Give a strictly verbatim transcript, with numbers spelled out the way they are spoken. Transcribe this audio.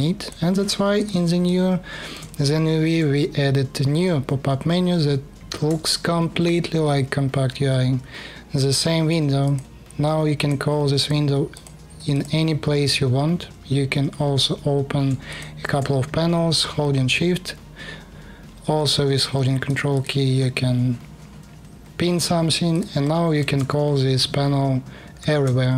need, and that's why in the new ZenUI we added a new pop-up menu that looks completely like Compact U I. The same window. Now you can call this window in any place you want. You can also open a couple of panels holding Shift. Also with holding Control key you can pin something, and now you can call this panel everywhere.